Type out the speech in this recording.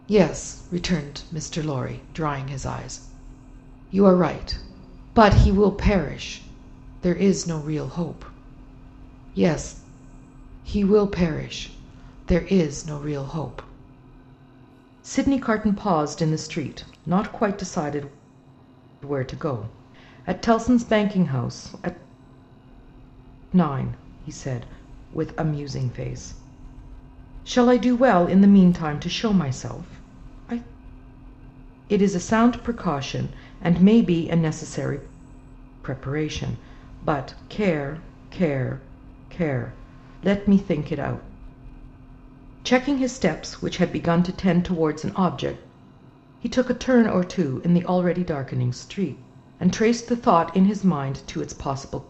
"Yes," returned Mr. Lorry, drying his eyes, "you are right. But he will perish. There is no real hope." "Yes, he will perish. There is no real hope." Sydney Carton paused in the street, not quite decided where to go. "At Tellson's banking house at 9:00, he said, with a musing face. "Shall I do well in the meantime to show myself? It is a sound precaution, and may be a necessary preparation. But care, care, care. Let me think it out." Checking his steps, which had begun to tend towards an object, he took a turn or two in the already darkening street, and traced the thought in his mind to its possible